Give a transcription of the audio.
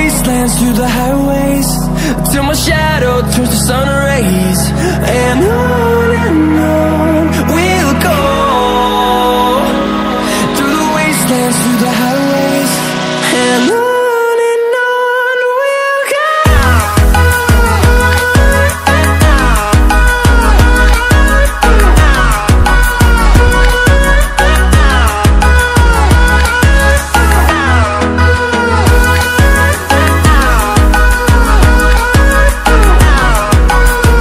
wastelands, through the highways, till my shadow turns to sun rays. And on we'll go, through the wastelands, through the highways, and on we'll go.